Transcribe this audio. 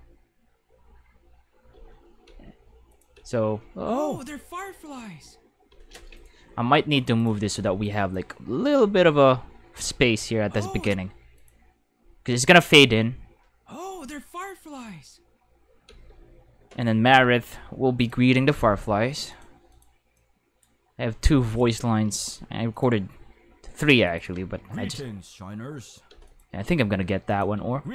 So, oh, they're fireflies. I might need to move this so that we have like a little bit of a space here at this beginning. Because it's gonna fade in. Oh, they're fireflies. And then Marith will be greeting the fireflies. I have 2 voice lines. I recorded 3 actually, but Greetings, shiners. I think I'm gonna get that one, or